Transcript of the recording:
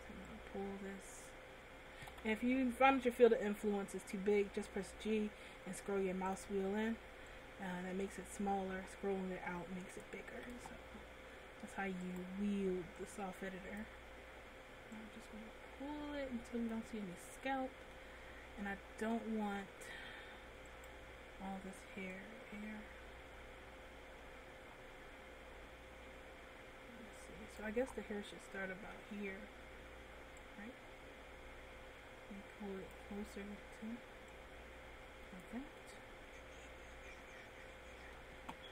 I'm going to pull this. And if you find that your field of influence is too big, just press G and scroll your mouse wheel in. That makes it smaller. Scrolling it out makes it bigger. So that's how you wield the soft editor. I'm just going to pull it until we don't see any scalp. And I don't want all this hair here. Let's see. So I guess the hair should start about here, right? And pull it closer to like that.